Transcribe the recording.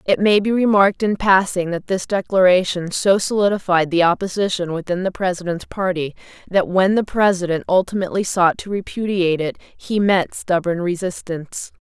It may be remarked in passing that this declaration so solidified the opposition within the president's party that when the president ultimately sought to repudiate it, he met stubborn resistance.